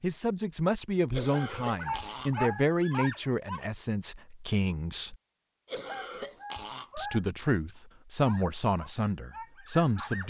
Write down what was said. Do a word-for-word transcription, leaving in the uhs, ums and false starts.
His subjects must be of his own kind, in their very nature and essence, kings. To the truth, some were sawn asunder, some subdued.